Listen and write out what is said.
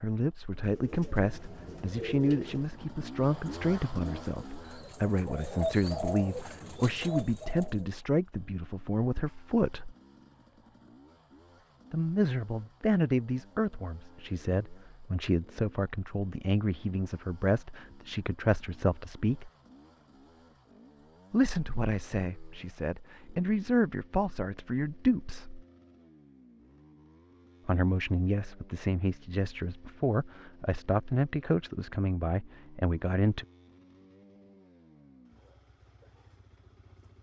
Her lips were tightly compressed, as if she knew that she must keep a strong constraint upon herself. I write what I sincerely believe, or she would be tempted to strike the beautiful form with her foot. "The miserable vanity of these earthworms!" she said, when she had so far controlled the angry heavings of her breast that she could trust herself to speak. "Listen to what I say," she said, "and reserve your false arts for your dupes." On her motioning yes with the same hasty gesture as before, I stopped an empty coach that was coming by, and we got into it.